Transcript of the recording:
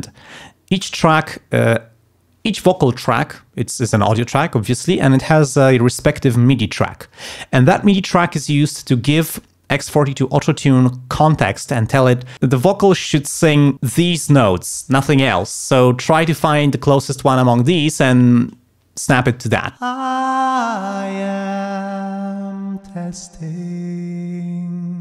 Each vocal track, it's an audio track, obviously, and it has a respective MIDI track. And that MIDI track is used to give X42 Auto-Tune context and tell it that the vocal should sing these notes, nothing else. So try to find the closest one among these and snap it to that. I am testing.